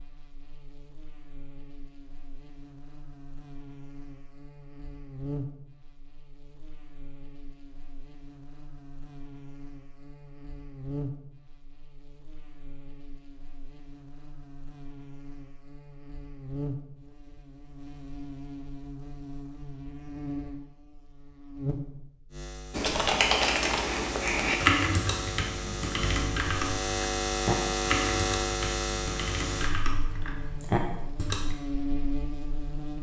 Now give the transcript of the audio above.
(no speech)